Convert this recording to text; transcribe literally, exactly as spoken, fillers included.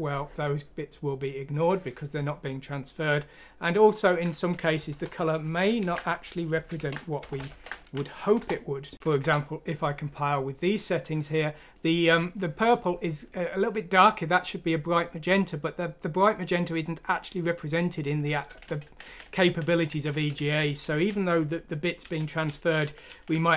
well, those bits will be ignored because they're not being transferred. And also in some cases the colour may not actually represent what we would hope it would. For example, if I compile with these settings here, the um, the purple is a little bit darker. That should be a bright magenta, but the, the bright magenta isn't actually represented in the, the capabilities of E G A. So even though the, the bits being transferred, we might